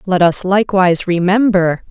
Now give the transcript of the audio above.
Let us likewise remember